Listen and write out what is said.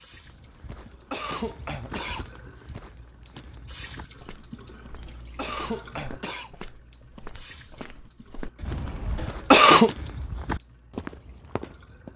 (no speech)